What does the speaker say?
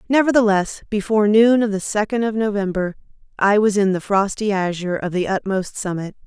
Nevertheless, before noon of the 2nd of November, I was in the frosty azure of the utmost summit.